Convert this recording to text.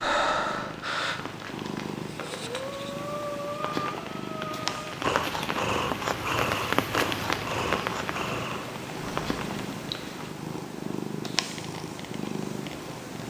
(no speech)